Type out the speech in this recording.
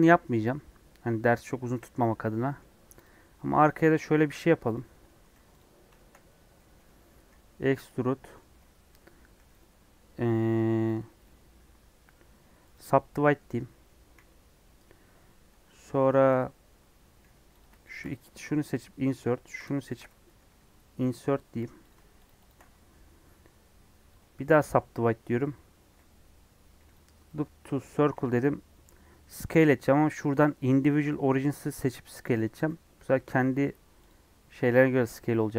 yapmayacağım. Hani ders çok uzun tutmamak adına. Ama arkaya da şöyle bir şey yapalım. Extrude Subdivide diyeyim. Sonra şunu seçip insert, şunu seçip insert diyeyim. Bir daha subdivide diyorum. Loop to circle dedim. Scale edeceğim ama şuradan individual origins'i seçip scale edeceğim. Bu sefer kendi şeylerine göre scale olacak.